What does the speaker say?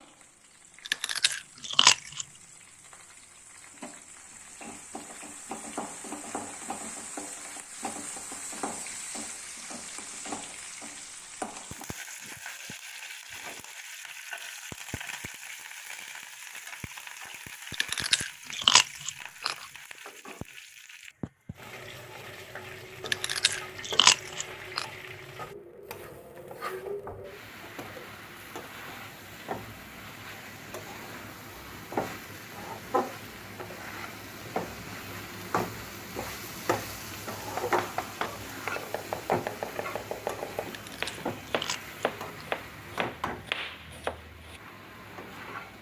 (no speech)